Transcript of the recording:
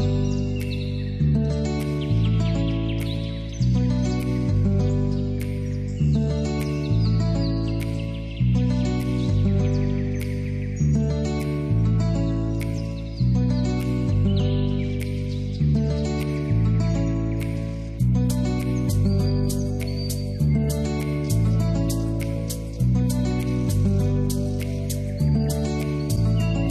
(no speech)